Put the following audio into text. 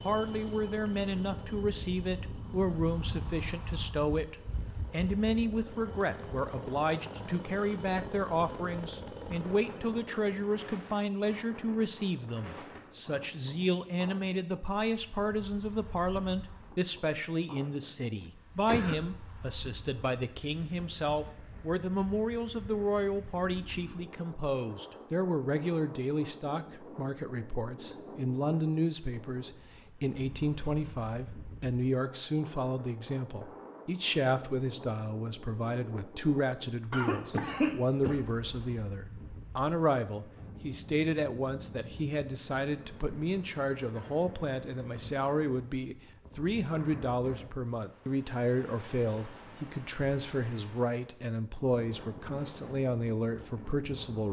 hardly were there men enough to receive it, or room sufficient to stow it; and many with regret were obliged to carry back their offerings, and wait till the treasurers could find leisure to receive them. Such zeal animated the pious partisans of the parliament, especially in the city. By him, assisted by the king himself, were the memorials of the royal party chiefly composed. There were regular daily stock market reports in London newspapers in 1825, and New York soon followed the example. Each shaft with its dial was provided with 2 ratcheted wheels, one the reverse of the other. On arrival, he stated at once that he had decided to put me in charge of the whole plant and that my salary would be $300 per month. If he retired or failed, he could transfer his right, and employees were constantly on the alert for purchasable